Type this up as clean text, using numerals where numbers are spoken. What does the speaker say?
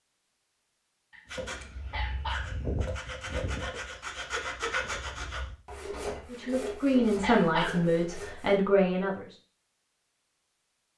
Which look green in some lighting moods and grey in others.